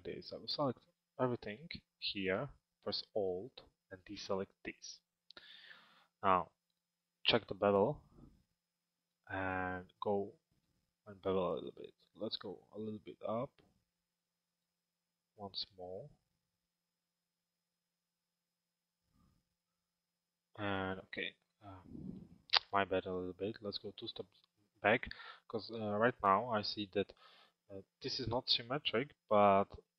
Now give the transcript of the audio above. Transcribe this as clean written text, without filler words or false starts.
this. I will select everything here, press Alt and deselect this. Now check the bevel and go and bevel a little bit. Let's go a little bit up once more, and okay, my bad a little bit. Let's go 2 steps back, because right now I see that this is not symmetric, but